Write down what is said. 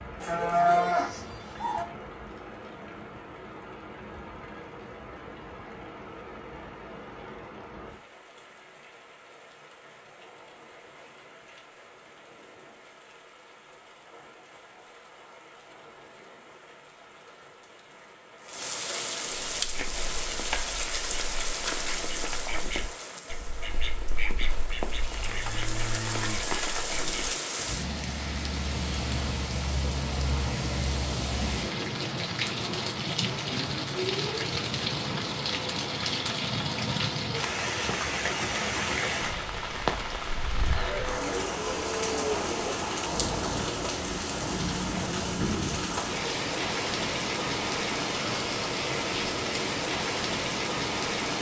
(no speech)